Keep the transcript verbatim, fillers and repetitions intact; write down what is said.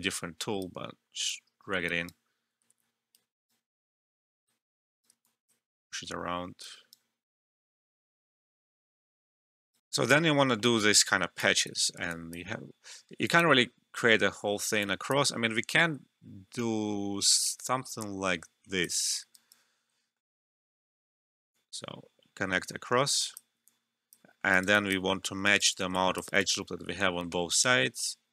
different tool, but just drag it in, push it around. So then you want to do this kind of patches, and you have you can't really create a whole thing across. I mean, we can do something like this. So connect across, and then we want to match the amount of edge loop that we have on both sides.